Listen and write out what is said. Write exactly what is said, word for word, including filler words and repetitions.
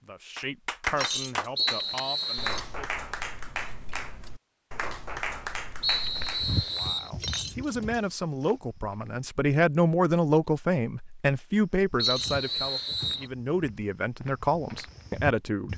The sheep person helped her off and then... Wow. He was a man of some local prominence, but he had no more than a local fame, and few papers outside of California even noted the event in their columns. Attitude.